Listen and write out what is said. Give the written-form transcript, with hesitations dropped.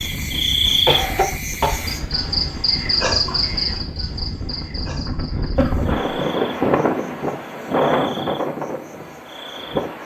(no speech)